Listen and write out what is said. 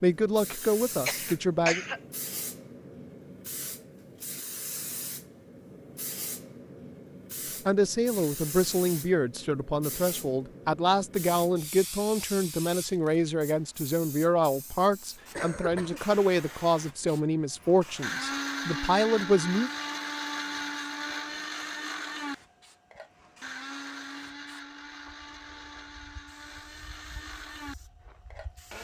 May good luck go with us. Get your bag. And a sailor with a bristling beard stood upon the threshold. At last the gallant Giton turned the menacing razor against his own virile parts and threatened to cut away the cause of so many misfortunes. The pilot was new.